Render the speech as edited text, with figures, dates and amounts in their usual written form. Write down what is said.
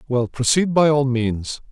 Well, proceed by all means.